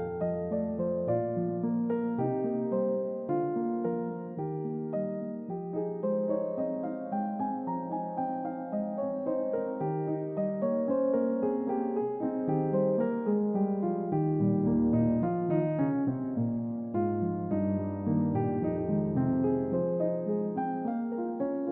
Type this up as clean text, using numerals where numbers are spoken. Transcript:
(no speech)